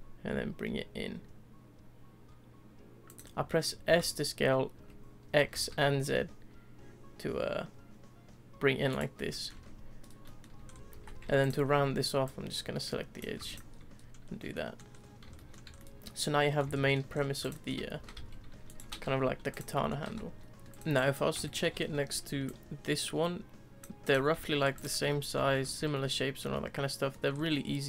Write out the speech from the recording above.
and then bring it in. I press S to scale X and Z to bring in like this. And then to round this off, I'm just going to select the edge and do that. So now you have the main premise of the kind of like the katana handle. Now if I was to check it next to this one, they're roughly like the same size, similar shapes and all that kind of stuff. They're really easy